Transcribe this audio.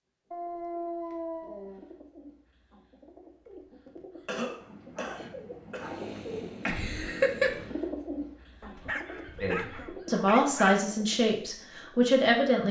Of all sizes and shapes, which had evidently